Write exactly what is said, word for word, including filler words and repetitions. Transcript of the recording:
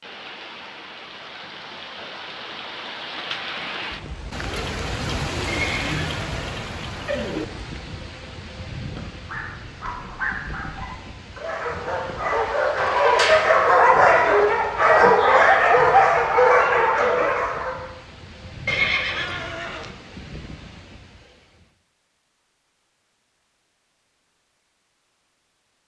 (no speech)